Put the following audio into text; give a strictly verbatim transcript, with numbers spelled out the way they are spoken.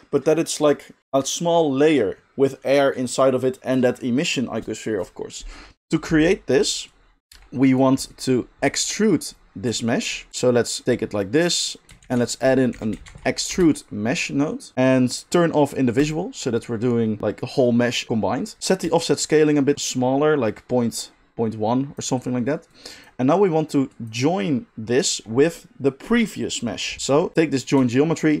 but that it's like a small layer with air inside of it and that emission icosphere, of course. To create this, we want to extrude this mesh. So let's take it like this, and let's add in an extrude mesh node and turn off individual so that we're doing like the whole mesh combined. Set the offset scaling a bit smaller, like zero point zero one or something like that. And now we want to join this with the previous mesh. So take this join geometry,